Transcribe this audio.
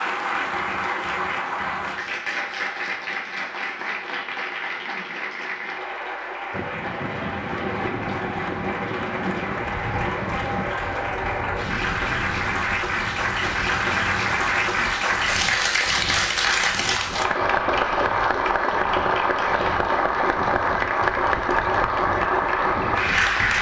(no speech)